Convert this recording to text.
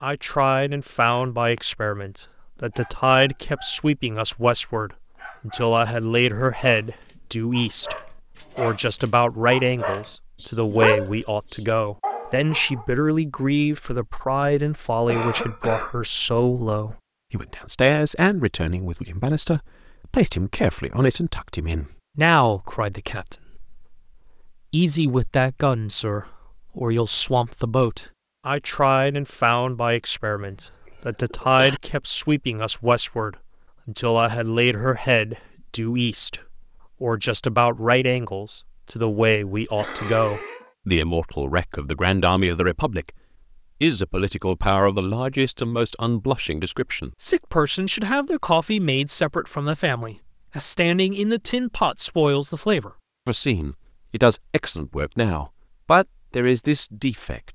I tried and found by experiment that the tide kept sweeping us westward until I had laid her head due east, or just about right angles to the way we ought to go. Then she bitterly grieved for the pride and folly which had brought her so low. He went downstairs, and returning with William Bannister, placed him carefully on it and tucked him in. "Now," cried the captain, "easy with that gun, sir, or you'll swamp the boat." I tried and found by experiment that the tide kept sweeping us westward until I had laid her head due east, or just about right angles to the way we ought to go. The immortal wreck of the Grand Army of the Republic is a political power of the largest and most unblushing description. Sick persons should have their coffee made separate from the family, as standing in the tin pot spoils the flavor. Foreseen, it does excellent work now, but there is this defect.